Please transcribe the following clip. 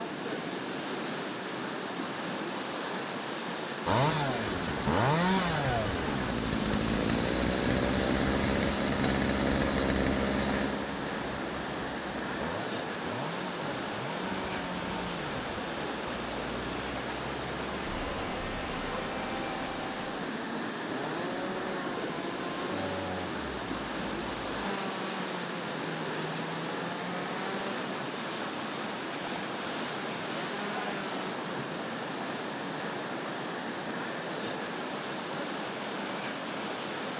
(no speech)